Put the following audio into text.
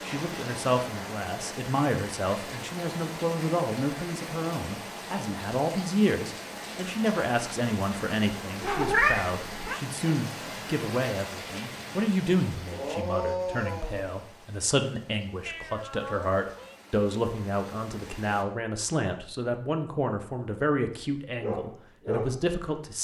She looked at herself in the glass, admired herself, and she wears no clothes at all, no things of her own. Hasn't had all these years. And she never asks anyone for anything. She is proud. She'd soon give away everything. What are you doing today? She muttered, turning pale, and a sudden anguish clutched at her heart. Those looking out onto the canal ran aslant, so that one corner formed a very acute angle, and it was difficult to